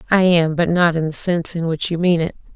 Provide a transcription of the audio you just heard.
I am, but not in the sense in which you mean it.